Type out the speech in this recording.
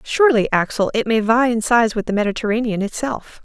Surely, Axel, it may vie in size with the Mediterranean itself.